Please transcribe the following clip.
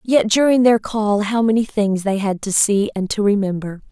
Yet during their call, how many things they had to see and to remember.